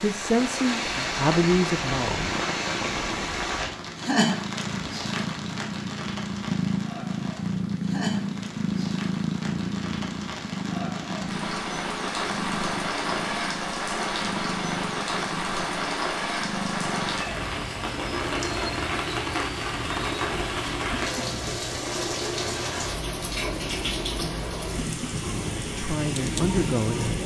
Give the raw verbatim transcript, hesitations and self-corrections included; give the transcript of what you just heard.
His senses and avenues of knowledge. Trying and undergoing